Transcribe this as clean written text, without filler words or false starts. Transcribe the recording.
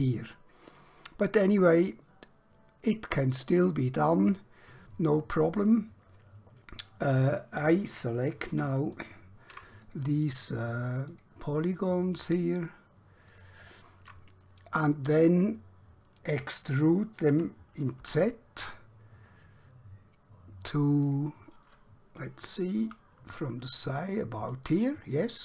here. But anyway, it can still be done, no problem. I select now these polygons here and then extrude them in Z to, let's see, from the side about here, yes.